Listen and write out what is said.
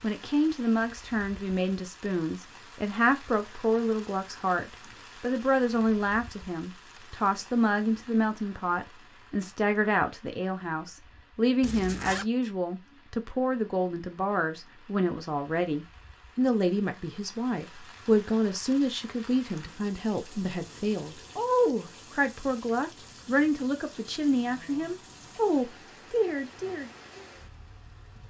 When it came to the mug's turn to be made into spoons, it half broke poor little Gluck's heart; but the brothers only laughed at him, tossed the mug into the melting pot, and staggered out to the alehouse, leaving him, as usual, to pour the gold into bars when it was all ready. And the lady might be his wife, who had gone as soon as she could leave him to find help, but had failed. "Oh!" cried poor Gluck, running to look up the chimney after him. "Oh, dear, dear!"